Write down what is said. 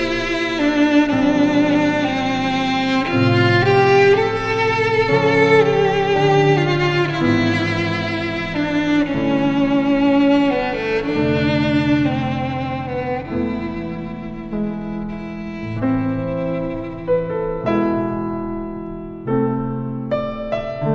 (no speech)